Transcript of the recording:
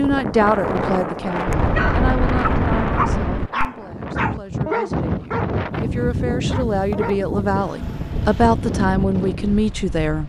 Do not doubt it, replied the Count, and I will not deny myself and Blanche the pleasure of visiting you, if your affairs should allow you to be at La Vallée, about the time when we can meet you there.